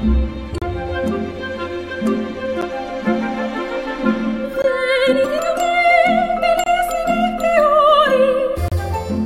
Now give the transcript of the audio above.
(no speech)